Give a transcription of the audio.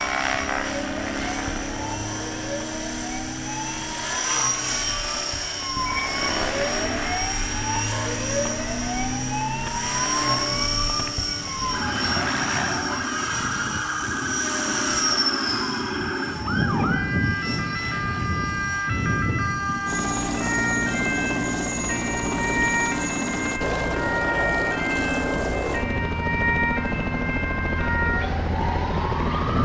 (no speech)